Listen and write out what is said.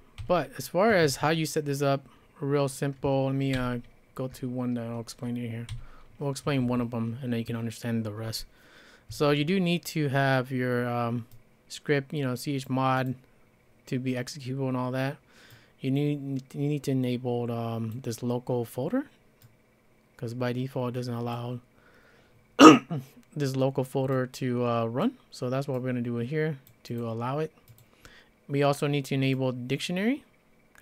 But as far as how you set this up, real simple. Let me go to one that I'll explain to you here. We'll explain one of them and then you can understand the rest. So you do need to have your script, you know, chmod to be executable and all that. You need to enable this local folder, because by default it doesn't allow this local folder to run. So that's what we're going to do here to allow it. We also need to enable dictionary.